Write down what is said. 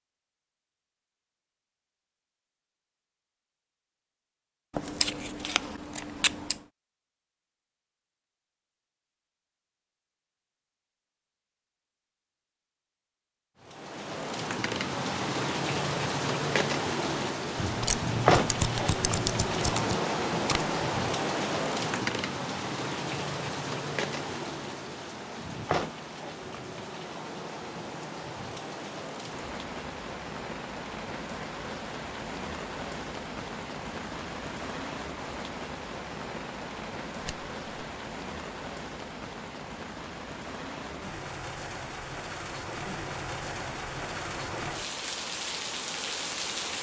(no speech)